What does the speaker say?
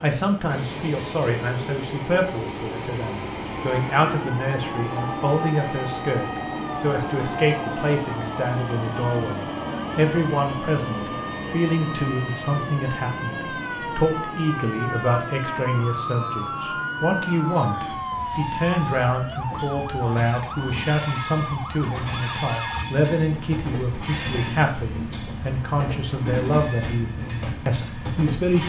"I sometimes feel sorry I'm so superfluous here," said Anna, going out of the nursery and folding up her skirt so as to escape the playthings standing in the doorway. Every one present, feeling too that something had happened, talked eagerly about extraneous subjects. "What do you want?" He turned round and called to a lad who was shouting something to him in the top. Levin and Kitty were particularly happy and conscious of their love that evening. "Yes, he's very